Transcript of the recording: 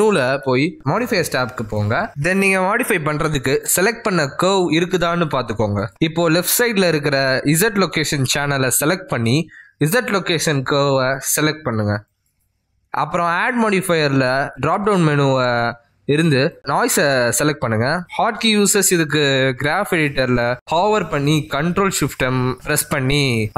டூல போய் மாடிஃபையர்ஸ் டாப்க்கு போங்க. தென் நீங்க மாடிஃபை பண்றதுக்கு செலக்ட் பண்ண கர்வ் இருக்குதான்னு பாத்துக்கோங்க. இப்போ லெஃப்ட் சைட்ல இருக்கிற Z லொகேஷன் சேனலை செலக்ட் பண்ணி Z லொகேஷன் கர்வை செலக்ட் பண்ணுங்க. அப்புறம் ஆட் மாடிஃபையர்ல டிராப் டவுன் மெனுவை இருந்து நாய்ஸை செலக்ட் பண்ணுங்க. ஹாட் கீ யூசர்ஸ் இதுக்கு கிராஃப் எடிட்டர்ல ஹாவர் பண்ணி Ctrl Shift M பிரஸ் பண்ணி